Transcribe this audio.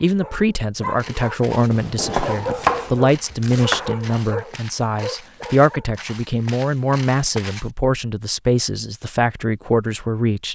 Even the pretense of architectural ornament disappeared. The lights diminished in number and size. The architecture became more and more massive in proportion to the spaces as the factory quarters were reached.